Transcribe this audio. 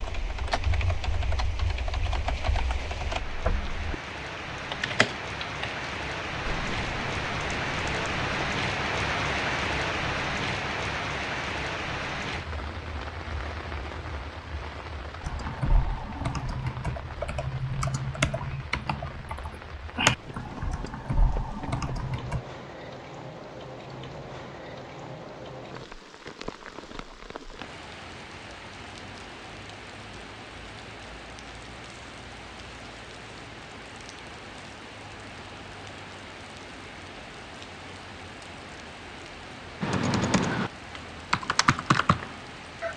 (no speech)